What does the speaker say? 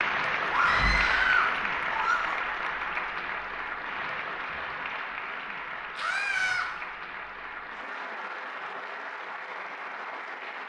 (no speech)